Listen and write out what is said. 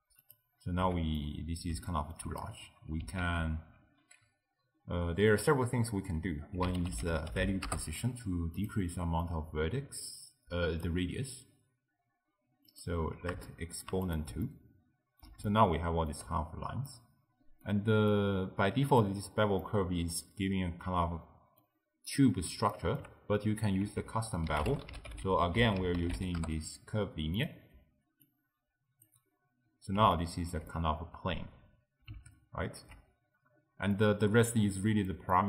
So now this is kind of too large. We can there are several things we can do. One is value precision to decrease the amount of vertex, the radius. So let exponent 2. So now we have all these kind of lines. And by default, this bevel curve is giving a kind of tube structure, but you can use the custom bevel. So again, we're using this curve linear. So now this is a kind of a plane, right? And the rest is really the parameter.